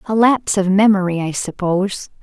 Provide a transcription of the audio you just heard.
A lapse of memory, I suppose.